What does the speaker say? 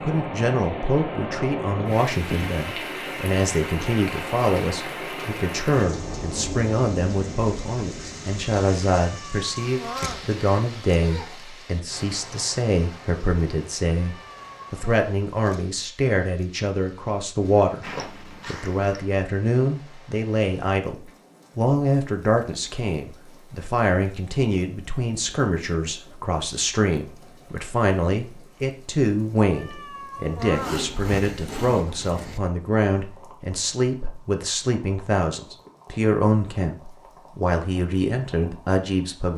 Couldn't General Pope retreat on Washington then, and as they continued to follow us, we could turn and spring on them with both armies? And Shahrazad perceived the dawn of day, and ceased to say her permitted say. The threatening armies stared at each other across the water, but throughout the afternoon they lay idle. Long after darkness came, the firing continued between skirmishers across the stream, but finally it too waned, and Dick was permitted to throw himself upon the ground and sleep with the sleeping thousands, to your own camp, while he re-entered Ajib's pavilion.